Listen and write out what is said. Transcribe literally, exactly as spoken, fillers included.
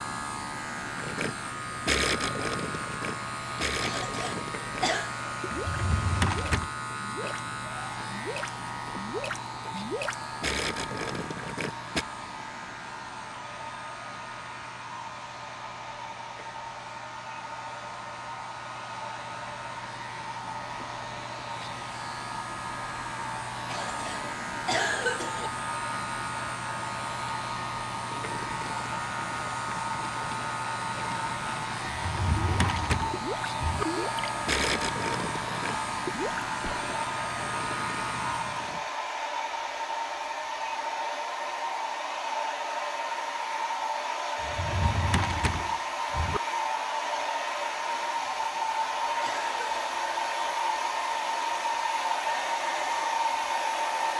(no speech)